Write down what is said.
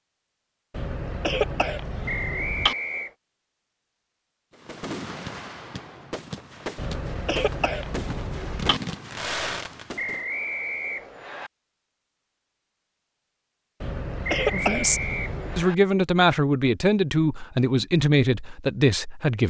Offences were given that the matter would be attended to, and it was intimated that this had given